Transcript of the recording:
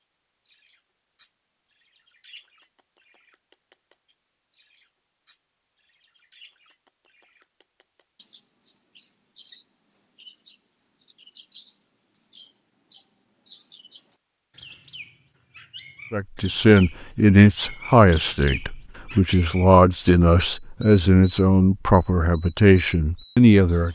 To sin in its highest state, which is lodged in us as in its own proper habitation. Any other